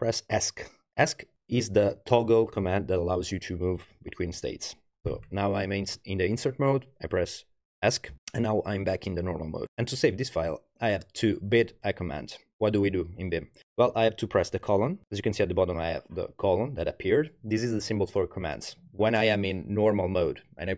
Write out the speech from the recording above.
press ESC. ESC is the toggle command that allows you to move between states. So now I'm in the insert mode, I press ESC, and now I'm back in the normal mode. And to save this file, I have to bid a command. What do we do in Vim? Well, I have to press the colon. As you can see at the bottom, I have the colon that appeared. This is the symbol for commands. When I am in normal mode and I